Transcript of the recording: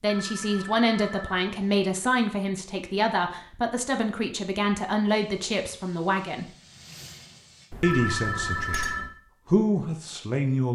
Then she seized one end of the plank and made a sign for him to take the other, but the stubborn creature began to unload the chips from the wagon. "Lady," said Sir Tristram, "who hath slain your